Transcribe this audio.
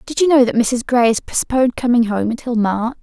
Did you know that Mrs. Gray has postponed coming home until March?